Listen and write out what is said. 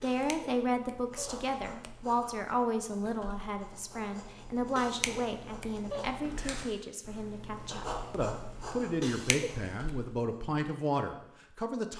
There they read the books together, Walter always a little ahead of his friend, and obliged to wait at the end of every 2 pages for him to catch up. Put it in your bake pan with about a pint of water. Cover the top